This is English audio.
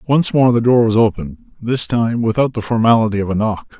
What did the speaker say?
Once more the door was opened, this time without the formality of a knock.